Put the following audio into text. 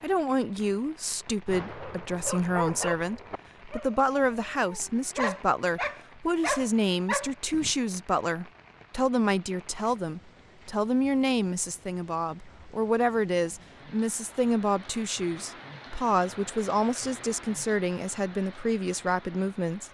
I don't want you, stupid, addressing her own servant, but the butler of the house, Mister's butler. What is his name? Mr. Two Shoes' butler. Tell them, my dear, tell them. Tell them your name, Mrs. Thingabob, or whatever it is, Mrs. Thingabob Two Shoes. Pause, which was almost as disconcerting as had been the previous rapid movements.